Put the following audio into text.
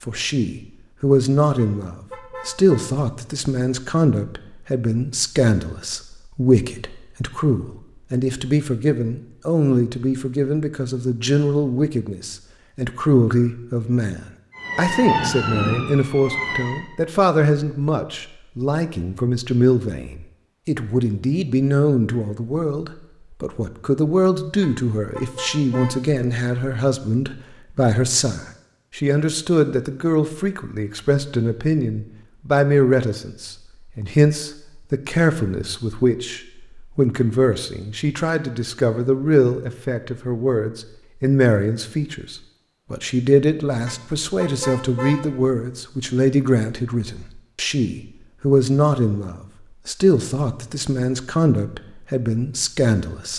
for she, who was not in love, still thought that this man's conduct had been scandalous, wicked, and cruel, and if to be forgiven, only to be forgiven because of the general wickedness and cruelty of man. "I think," said Marian in a forced tone, "that father hasn't much liking for Mr. Milvain. It would indeed be known to all the world, but what could the world do to her if she once again had her husband by her side?" She understood that the girl frequently expressed an opinion by mere reticence, and hence the carefulness with which, when conversing, she tried to discover the real effect of her words in Marian's features. But she did at last persuade herself to read the words which Lady Grant had written. She, who was not in love, still thought that this man's conduct had been scandalous,